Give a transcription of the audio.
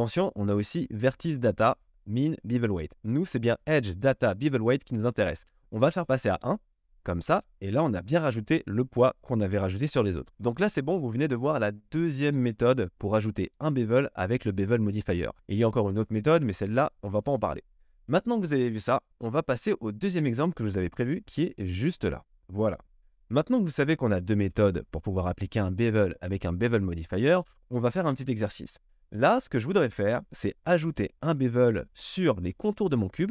Attention, on a aussi Vertex Data, Mean, Bevel Weight. Nous, c'est bien Edge Data, Bevel Weight qui nous intéresse. On va le faire passer à 1, comme ça, et là, on a bien rajouté le poids qu'on avait rajouté sur les autres. Donc là, c'est bon, vous venez de voir la deuxième méthode pour ajouter un bevel avec le bevel modifier. Il y a encore une autre méthode, mais celle-là, on ne va pas en parler. Maintenant que vous avez vu ça, on va passer au deuxième exemple que je vous avais prévu, qui est juste là. Voilà. Maintenant que vous savez qu'on a deux méthodes pour pouvoir appliquer un bevel avec un bevel modifier, on va faire un petit exercice. Là, ce que je voudrais faire, c'est ajouter un bevel sur les contours de mon cube